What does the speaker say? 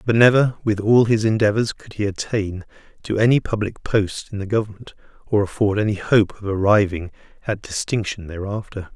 but never with all his endeavours could he attain to any public post in the government, or afford any hope of arriving at distinction thereafter.